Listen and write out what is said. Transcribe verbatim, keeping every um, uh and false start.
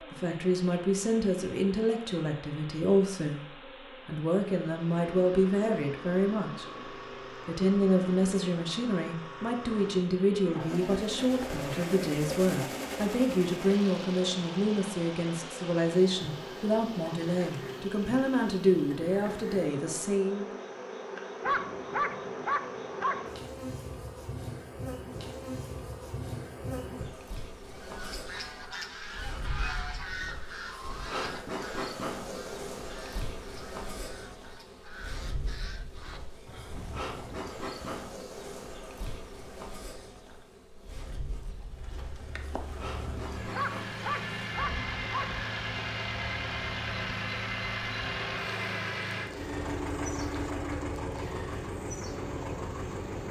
Factories might be centers of intellectual activity also, and work in them might well be varied very much. The tending of the necessary machinery might to each individual be but a short part of the day's work. I beg you to bring your commission of lunacy against civilization without more delay, to compel a man to do, day after day, the same.